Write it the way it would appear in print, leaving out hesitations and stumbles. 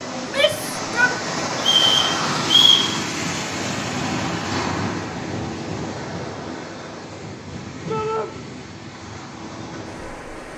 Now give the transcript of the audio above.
(no speech)